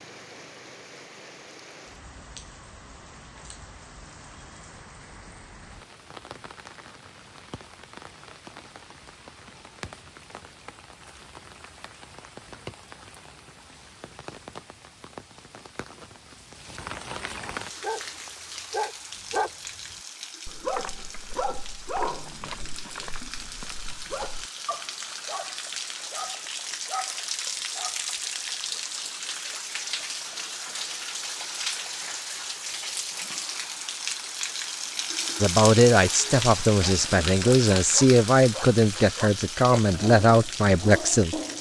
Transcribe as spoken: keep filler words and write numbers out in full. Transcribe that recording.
About it, I'd step up to Missus Pettingers and see if I couldn't get her to come and let out my black silk.